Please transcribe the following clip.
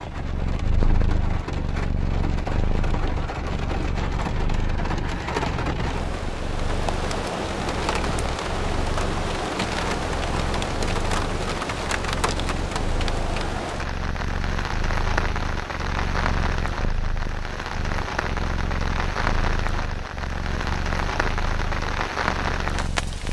(no speech)